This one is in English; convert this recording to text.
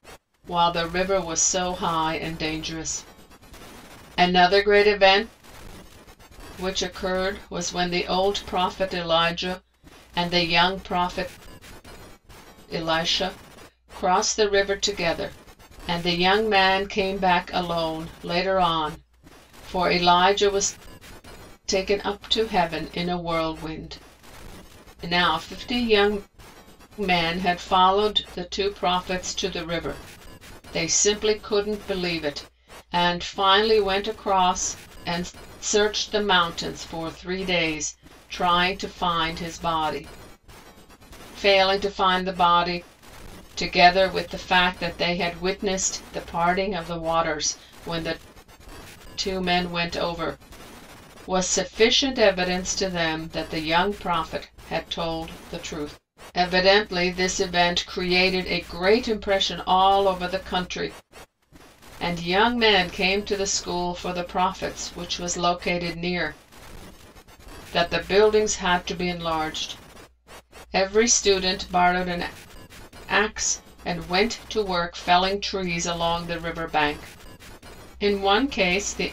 while the river was so high and dangerous. Another great event which occurred was when the old prophet Elijah and the young prophet Elisha crossed the river together, and the young man came back alone later on, for Elijah was taken up to heaven in a whirlwind. Now 50 young men had followed the 2 prophets to the river. They simply couldn't believe it, and finally went across and searched the mountains for 3 days, trying to find his body. Failing to find the body, together with the fact that they had witnessed the parting of the waters when the 2 men went over, was sufficient evidence to them that the young prophet had told the truth. Evidently, this event created a great impression all over the country, and young men came to the school for the prophets, which was located near, that the buildings had to be enlarged. Every student borrowed an axe and went to work felling trees along the river bank. In one case, the